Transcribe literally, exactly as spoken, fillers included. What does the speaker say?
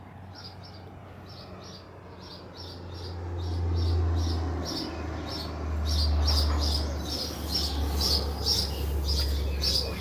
(no speech)